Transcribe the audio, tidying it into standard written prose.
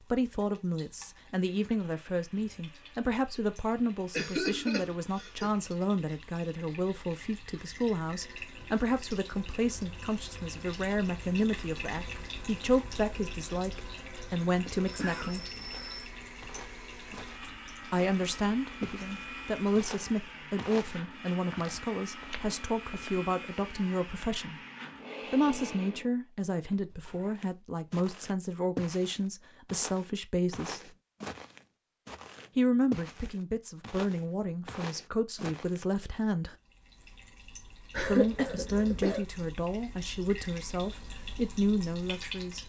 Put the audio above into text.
But he thought of Mliss, and the evening of their first meeting, and perhaps with a pardonable superstition that it was not chance alone that had guided her wilful feet to the schoolhouse, and perhaps with a complacent consciousness of the rare magnanimity of the act, he choked back his dislike and went to McSnagley. "I understand," he began, "that Melissa Smith, an orphan and one of my scholars, has talked with you about adopting your profession." The master's nature, as I have hinted before, had, like most sensitive organizations, a selfish basis. He remembered picking bits of burning wadding from his coat sleeve with his left hand. Filling a stern duty to her doll, as she would to herself, it knew no luxuries.